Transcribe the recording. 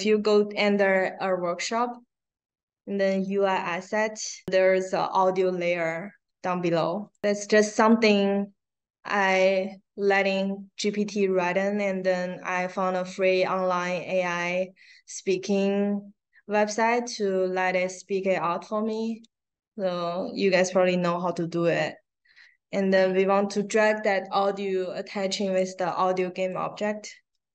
you go enter a workshop, and then UI asset, there's an audio layer down below. That's just something I letting GPT write in, and then I found a free online AI speaking website to let it speak it out for me. So you guys probably know how to do it. And then we want to drag that audio attaching with the audio game object.